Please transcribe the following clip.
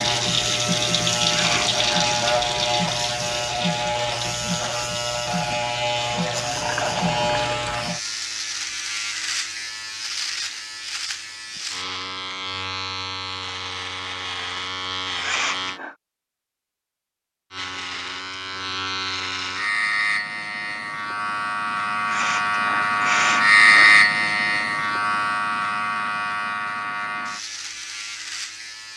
(no speech)